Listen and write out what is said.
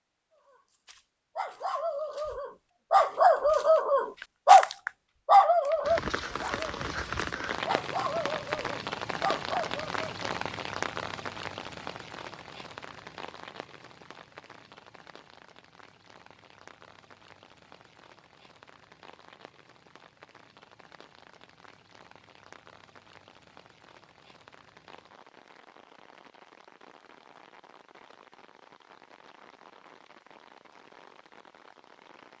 (no speech)